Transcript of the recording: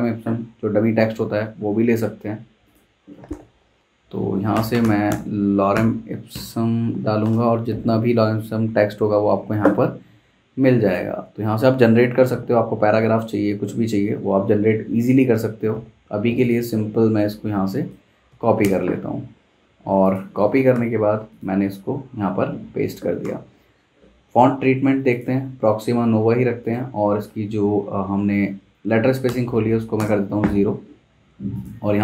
Option जो dummy text होता है वो भी ले सकते हैं। तो यहाँ से मैं लॉरेम इप्सम डालूँगा और जितना भी लॉरेम इप्सम टेक्स्ट होगा वो आपको यहाँ पर मिल जाएगा। तो यहाँ से आप जनरेट कर सकते हो, आपको पैराग्राफ चाहिए कुछ भी चाहिए वो आप जनरेट ईजिली कर सकते हो। अभी के लिए सिंपल मैं इसको यहाँ से कॉपी कर लेता हूँ और कॉपी करने के बाद मैंने इसको यहाँ पर पेस्ट कर दिया। फॉन्ट ट्रीटमेंट देखते हैं, प्रॉक्सिमा नोवा ही रखते हैं और इसकी जो हमने लेटर स्पेसिंग खोली है उसको मैं कर देता हूँ 0 और